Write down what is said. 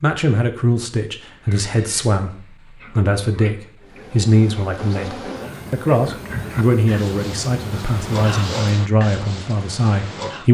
Matcham had a cruel stitch and his head swam, and as for Dick, his knees were like lead. Across, and when he had already sighted the path rising high and dry upon the farther side, he